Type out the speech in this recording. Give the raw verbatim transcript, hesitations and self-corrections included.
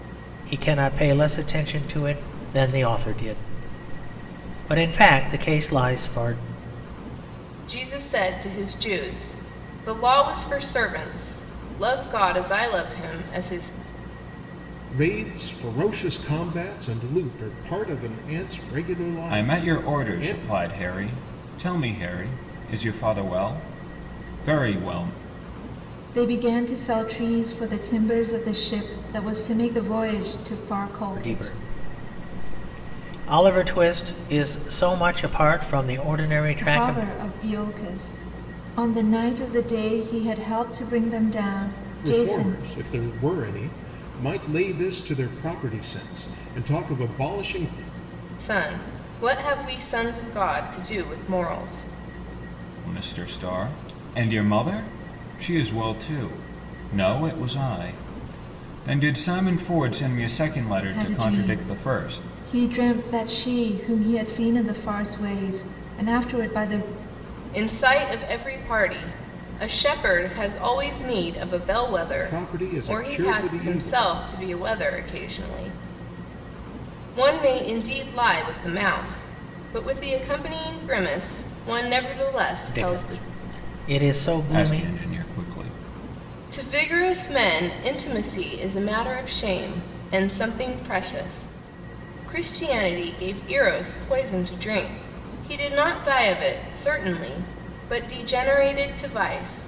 he cannot pay less attention to it than the author did. But in fact the case lies far. Jesus said to his Jews, "The law was for servants. Love God as I love him as his..." Raids, ferocious combats, and loot are part of an ant's regular life. I'm at your orders, Ant- replied Harry. Tell me, Harry, is your father well? Very well. They began to fell trees for the timbers of the ship that was to make the voyage to far colders. Oliver Twist is so much apart from the ordinary track of... The father of Iolcus. On the night of the day he had helped to bring them down, Reformers, Jason, if there were any, might lay this to their property sense and talk of abolishing... Son, what have we sons of God to do with morals? Mister Starr, and your mother? She is well too. No, it was I. Then did Simon Ford send me a second letter to contradict the first? He dreamt that she, whom he had seen in the farthest ways, and afterward by the... In sight of every party, a shepherd has always need of a bellwether, or he has himself to be a wether occasionally. One may indeed lie with the mouth, but with the accompanying grimace, one nevertheless tells the... It is so gloomy. Asked the engineer quickly. To vigorous men, intimacy is a matter of shame, and something precious. Christianity gave Eros poison to drink. He did not die of it, certainly, but degenerated to vice.